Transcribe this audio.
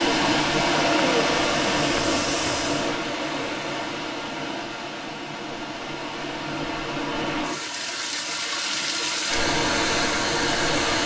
(no speech)